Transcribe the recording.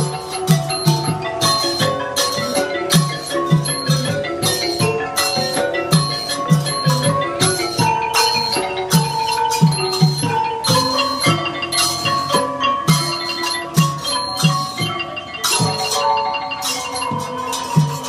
(no speech)